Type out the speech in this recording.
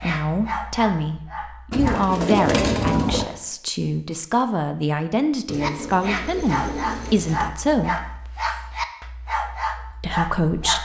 Now, tell me, you are very anxious to discover the identity of Scarlet Pimpernel. Isn't that so?" The Coach